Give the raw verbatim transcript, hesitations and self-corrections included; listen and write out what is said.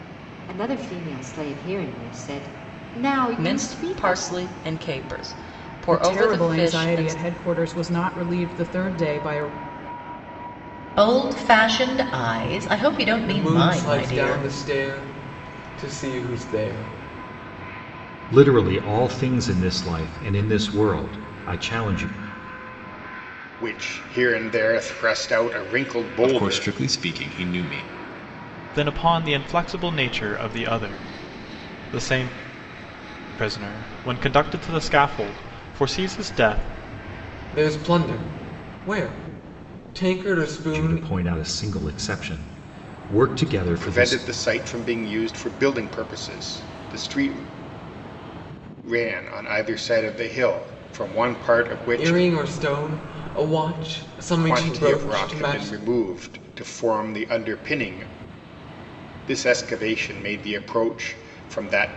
Another female slave hearing this said, "Now you minced parsley and capers. Pour the over terrible the fish anxiety at headquarters was not relieved the third day by a old-fashioned eyes. I hope you don't mean mine, my dear. Down the stair to see who's there. Literally all things in this life and in this world, I challenge you. Which here and there thrust out a wrinkled boulder. Of course, strictly speaking, he knew me. Then upon the inflexible nature of the other, the same prisoner, when conducted to the scaffold, foresees his death. There's plunder. Where? Tankard or spoon? To point out a single exception. Work together for this. Prevented the site from being used for building purposes. The street ran on either side of the hill, from one part of which earring or stone, a watch, some ancient brooch of rock had been removed to form the underpinning. This excavation made the approach from that